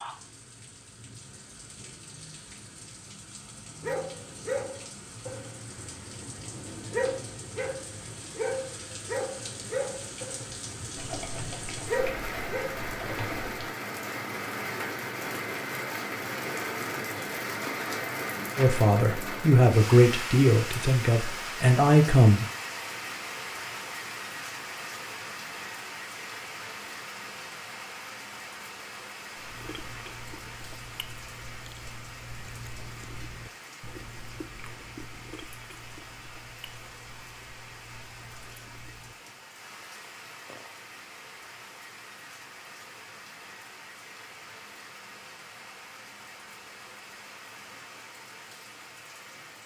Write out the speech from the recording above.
Dear Father, you have a great deal to think of, and I come.